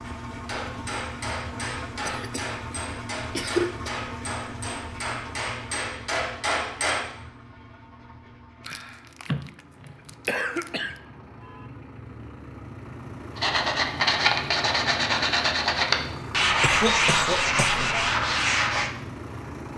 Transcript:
(no speech)